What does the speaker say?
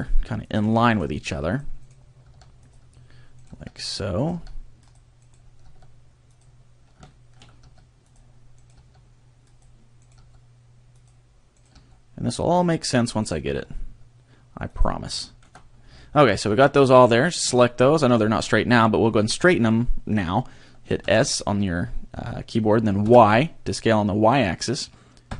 kind of in line with each other, like so. And this will all make sense once I get it. I promise. Okay, so we got those all there. Select those. I know they're not straight now, but we'll go ahead and straighten them now. Hit S on your keyboard, and then Y to scale on the Y-axis.